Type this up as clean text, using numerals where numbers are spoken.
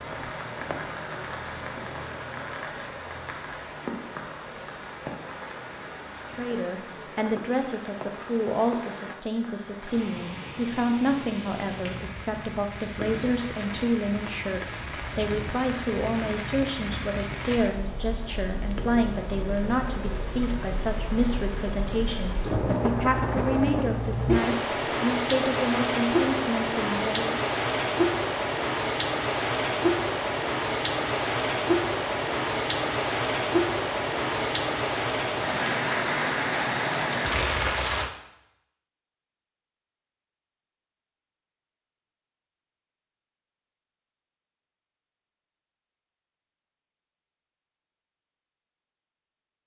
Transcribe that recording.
Straighter, and the dresses of the crew also sustained this opinion. We found nothing, however, except a box of razors and 2 linen shirts. They replied to all my assertions with a stare and a gesture, implying that they were not to be deceived by such misrepresentations. We passed the remainder of this night in a state of the most intense mental anxiety.